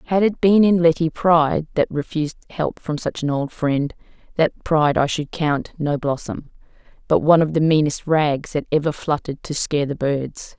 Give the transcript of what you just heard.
Had it been in Letty pride that refused help from such an old friend, that pride I should count no blossom, but one of the meanest rags that ever fluttered to scare the birds.